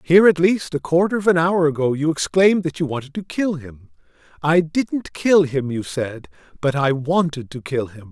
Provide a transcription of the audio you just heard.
Here at least a quarter of an hour ago you exclaimed that you wanted to kill him. I didn't kill him, you said, but I wanted to kill him.